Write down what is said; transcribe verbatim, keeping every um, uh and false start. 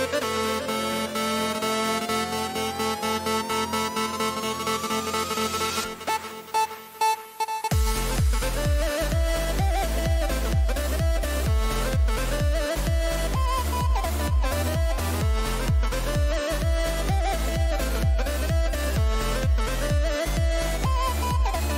(no speech)